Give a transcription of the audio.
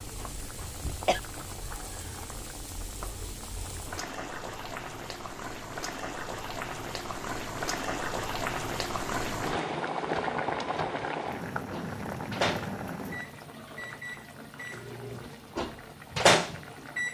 (no speech)